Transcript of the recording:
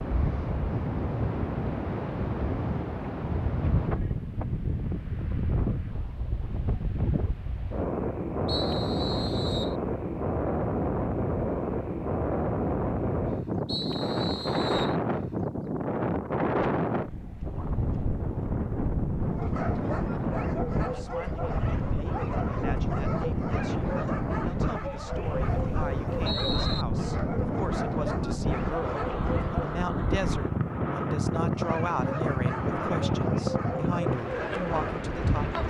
Desert, one does not draw out a narrator with questions behind her and walking to the top of